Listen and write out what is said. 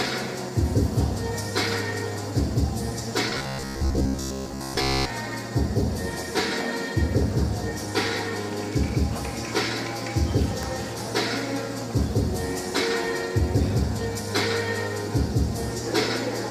(no speech)